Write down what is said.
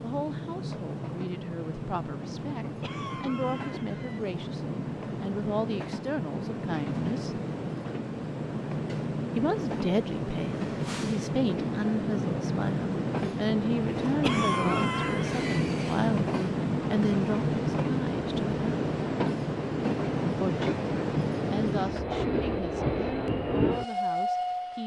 The whole household greeted her with proper respect, and Dorcas met her graciously, and with all the externals of kindness. He was deadly pale, with his faint, unpleasant smile, and he returned her glance for a second wildly, and then dropped his eyes to the ground. And thus, shooting his head over the house, he